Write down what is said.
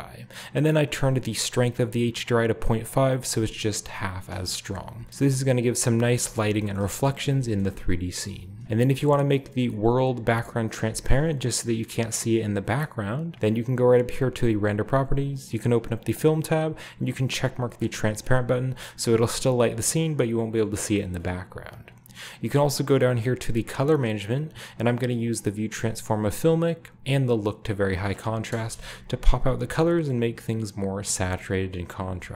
And then I turned the strength of the HDRI to 0.5, so it's just half as strong. So this is going to give some nice lighting and reflections in the 3D scene. And then if you want to make the world background transparent just so that you can't see it in the background, then you can go right up here to the render properties, you can open up the film tab, and you can checkmark the transparent button so it'll still light the scene, but you won't be able to see it in the background. You can also go down here to the color management, and I'm going to use the view transform of Filmic and the look to very high contrast to pop out the colors and make things more saturated in contrast.